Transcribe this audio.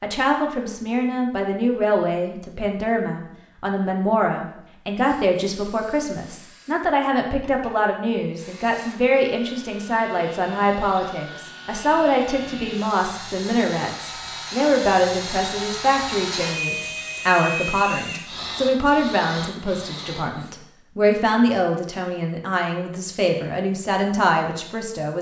I travelled from Smyrna by the new railway to Panderma on the Marmora, and got there just before Christmas. Not that I haven't picked up a lot of news, and got some very interesting sidelights on high politics. I saw what I took to be mosques and minarets, and they were about as impressive as factory chimneys. Ours the pottery. So we pottered round to the postage department, where we found the old Etonian eyeing with disfavour a new satin tie which Bristow was